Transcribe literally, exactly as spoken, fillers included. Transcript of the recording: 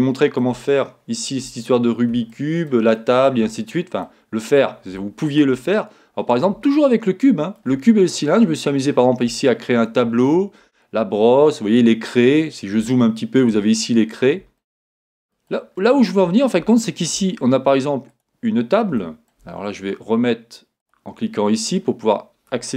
vous montrer comment faire ici cette histoire de Rubik's Cube, la table et ainsi de suite. Enfin, le faire, vous pouviez le faire. Alors par exemple, toujours avec le cube, hein, le cube et le cylindre, je me suis amusé par exemple ici à créer un tableau, la brosse, vous voyez les craies, si je zoome un petit peu, vous avez ici les craies. Là, là où je veux en venir, en fin de compte, c'est qu'ici, on a par exemple une table. Alors là, je vais remettre en cliquant ici pour pouvoir accéder